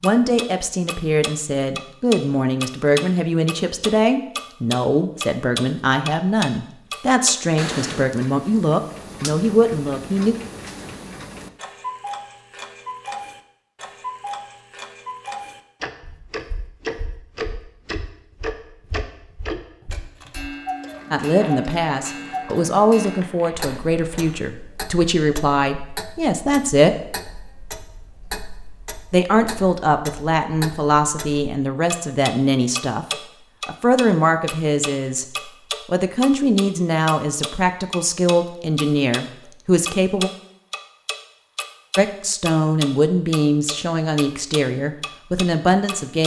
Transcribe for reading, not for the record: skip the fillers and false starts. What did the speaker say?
One day Epstein appeared and said, "Good morning, Mr. Bergman. Have you any chips today?" "No," said Bergman, "I have none." "That's strange, Mr. Bergman. Won't you look?" No, he wouldn't look. He knew. I'd lived in the past, but was always looking forward to a greater future, to which he replied, "Yes, that's it." They aren't filled up with Latin, philosophy, and the rest of that ninny stuff. A further remark of his is, what the country needs now is a practical, skilled engineer who is capable of brick, stone, and wooden beams showing on the exterior with an abundance of